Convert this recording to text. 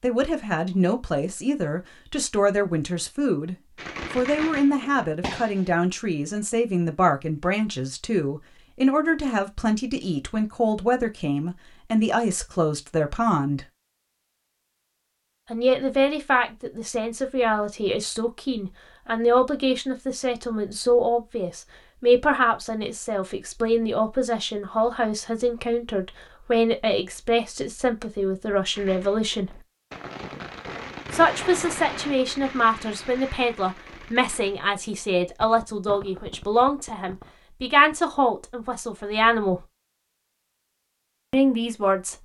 They would have had no place either to store their winter's food, for they were in the habit of cutting down trees and saving the bark and branches, too, in order to have plenty to eat when cold weather came and the ice closed their pond. And yet the very fact that the sense of reality is so keen and the obligation of the settlement so obvious may perhaps in itself explain the opposition Hull House has encountered when it expressed its sympathy with the Russian Revolution. Such was the situation of matters when the pedlar, missing, as he said, a little doggy which belonged to him, began to halt and whistle for the animal. Hearing these words,